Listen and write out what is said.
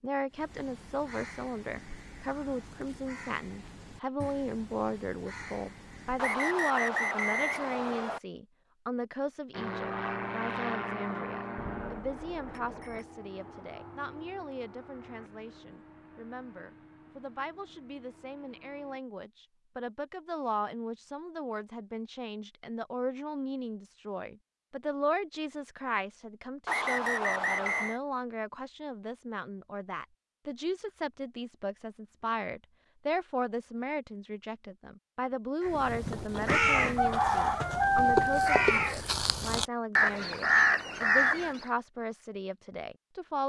They are kept in a silver cylinder, covered with crimson satin, heavily embroidered with gold. By the blue waters of the Mediterranean Sea, on the coast of Egypt, lies Alexandria, the busy and prosperous city of today. Not merely a different translation, remember, for the Bible should be the same in every language, but a book of the law in which some of the words had been changed and the original meaning destroyed. But the Lord Jesus Christ had come to show the world that it was no longer a question of this mountain or that. The Jews accepted these books as inspired, therefore the Samaritans rejected them. By the blue waters of the Mediterranean Sea, on the coast of Egypt, lies Alexandria, the busy and prosperous city of today. To follow